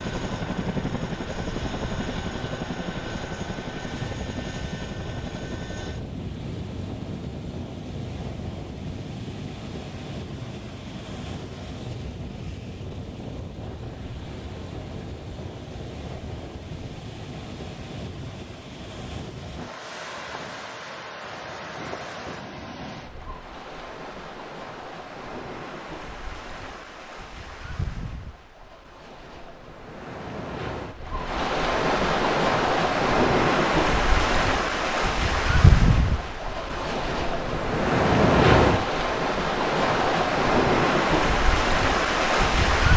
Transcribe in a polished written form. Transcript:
(no speech)